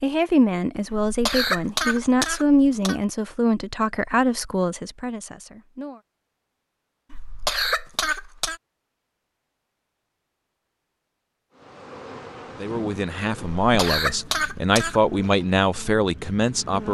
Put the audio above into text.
A heavy man as well as a big one, he was not so amusing and so fluent to talk her out of school as his predecessor, nor... They were within half a mile of us, and I thought we might now fairly commence operations.